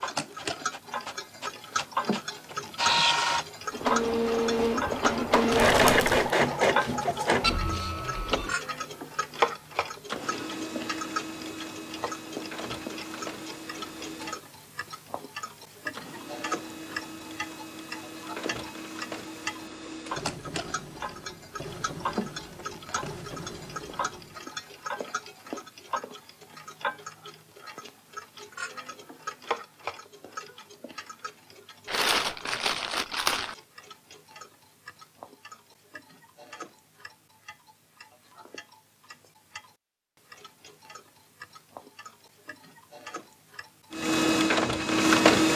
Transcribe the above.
(no speech)